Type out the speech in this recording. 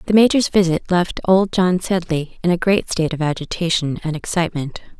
The Major's visit left old John Sedley in a great state of agitation and excitement.